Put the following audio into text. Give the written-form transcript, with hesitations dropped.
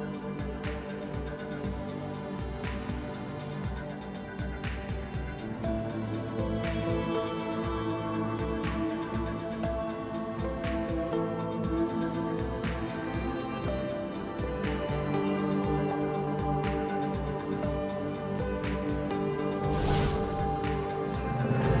(no speech)